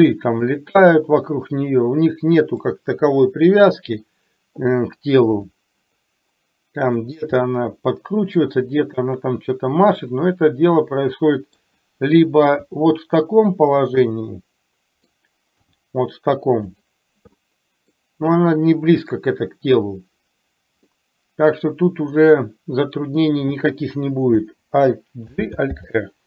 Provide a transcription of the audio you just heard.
там летают вокруг нее, у них нету как таковой привязки к телу. Там где-то она подкручивается, где-то она там что-то машет, но это дело происходит либо вот в таком положении, вот в таком, но она не близко к телу. Так что тут уже затруднений никаких не будет. Alt-G, Alt-R.